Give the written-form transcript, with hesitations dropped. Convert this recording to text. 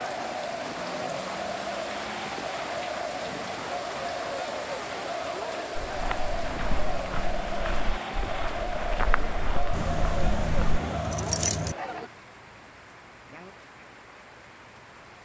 (no speech)